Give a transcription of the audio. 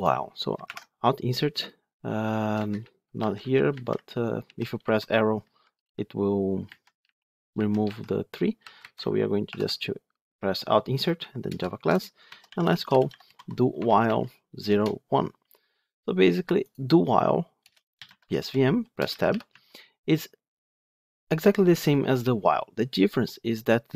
Wow, so Alt insert, not here, but if you press arrow, it will remove the 3. So we are going to just press Alt insert and then Java class, and let's call do while 01. So basically, do while PSVM, press tab, is exactly the same as the while. The difference is that